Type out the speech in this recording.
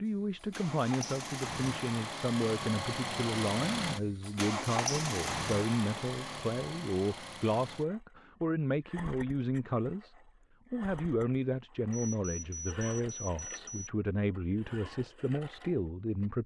Do you wish to confine yourself to the finishing of some work in a particular line, as wood carving, or stone, metal, clay, or glasswork, or in making or using colours? Or have you only that general knowledge of the various arts which would enable you to assist the more skilled in